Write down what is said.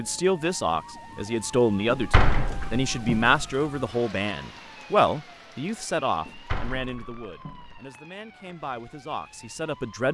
He would steal this ox, as he had stolen the other two. Then he should be master over the whole band. Well, the youth set off and ran into the wood, and as the man came by with his ox, he set up a dreadful